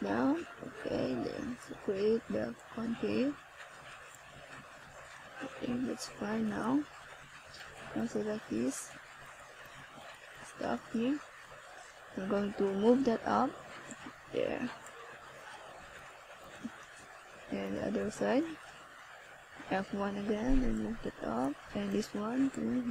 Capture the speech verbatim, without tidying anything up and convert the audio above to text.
down. Okay, then to create the concave. Okay, that's fine now. Now select this stuff here. I'm going to move that up there, and the other side F one again and move that up, and this one too.